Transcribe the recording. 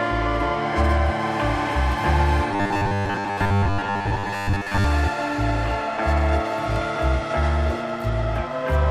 (no speech)